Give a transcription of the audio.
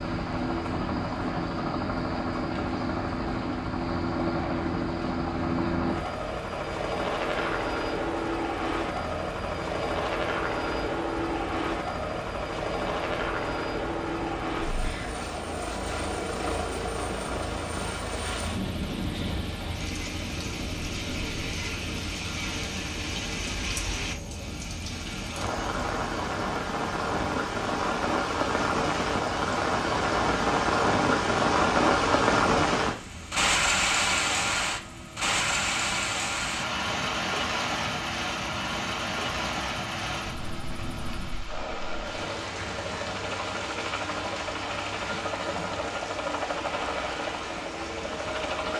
(no speech)